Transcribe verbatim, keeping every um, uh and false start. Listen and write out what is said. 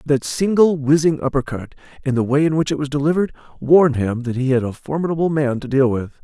That single whizzing uppercut, and the way in which it was delivered, warned him that he had a formidable man to deal with.